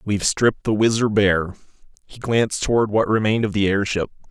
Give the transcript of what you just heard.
We've stripped the Whizzer bare. He glanced toward what remained of the airship.